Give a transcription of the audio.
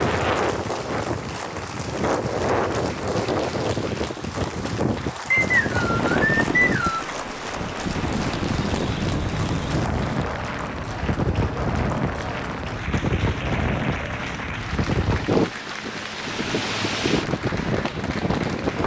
(no speech)